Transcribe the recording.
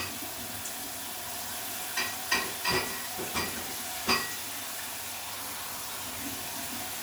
(no speech)